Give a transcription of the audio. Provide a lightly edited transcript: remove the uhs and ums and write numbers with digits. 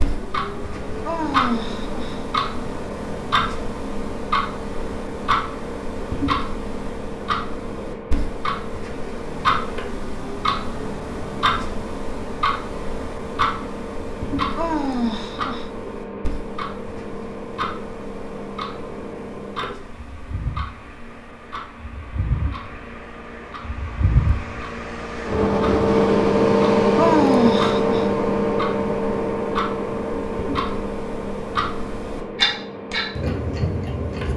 (no speech)